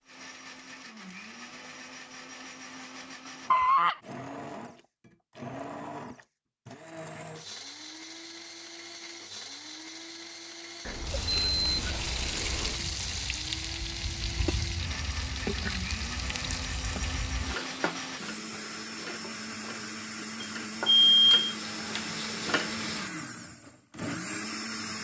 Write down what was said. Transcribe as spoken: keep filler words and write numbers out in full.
(no speech)